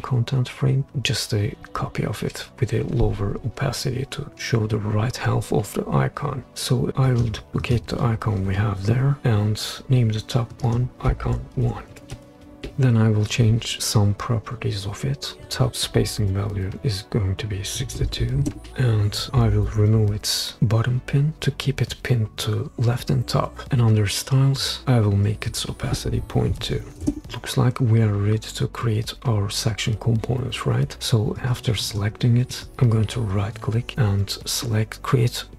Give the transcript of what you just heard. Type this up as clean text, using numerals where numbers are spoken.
content frame, just a copy of it with a lower opacity to show the right half of the icon. So I will duplicate the icon we have there and name the top one icon 1. Then I will change some properties of it. Top spacing value is going to be 62, and I will remove its bottom pin to keep it pinned to left and top. And under styles, I will make its opacity 0.2. Looks like we are ready to create our section component, right? So after selecting it, I'm going to right click and select create